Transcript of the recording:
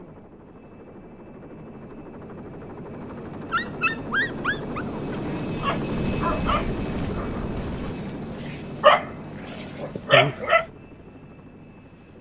(no speech)